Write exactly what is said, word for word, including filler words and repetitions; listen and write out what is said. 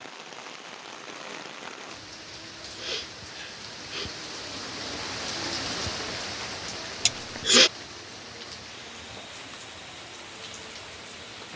(no speech)